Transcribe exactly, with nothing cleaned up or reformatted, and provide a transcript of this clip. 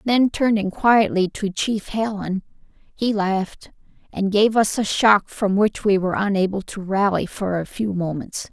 Then turning quietly to Chief Halen, he laughed and gave us a shock from which we were unable to rally for a few moments.